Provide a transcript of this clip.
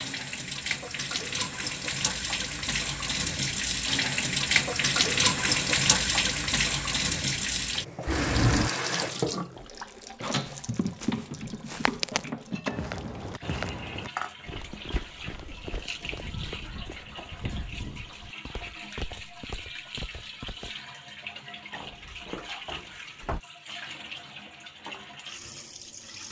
(no speech)